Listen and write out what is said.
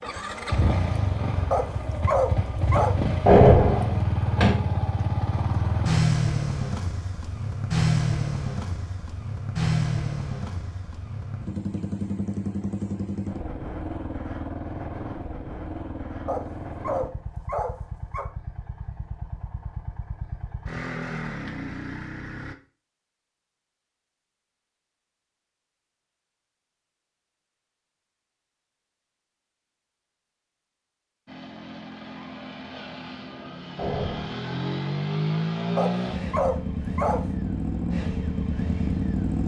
(no speech)